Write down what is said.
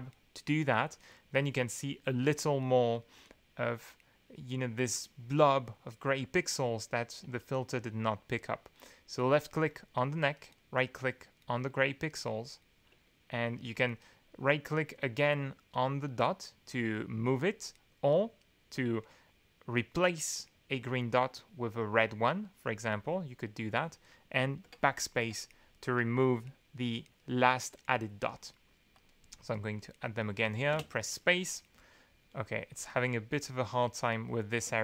to do that, then you can see a little more of, you know, this blob of gray pixels that the filter did not pick up. So left click on the neck, right click on the gray pixels, and you can right click again on the dot to move it, or to replace a green dot with a red one, for example. You could do that, and backspace to remove the last added dot. So I'm going to add them again here, press space. Okay, it's having a bit of a hard time with this area.